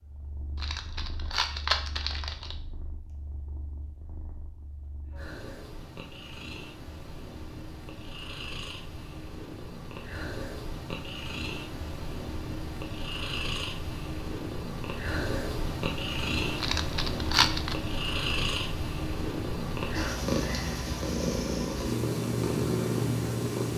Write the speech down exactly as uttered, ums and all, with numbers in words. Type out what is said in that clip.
(no speech)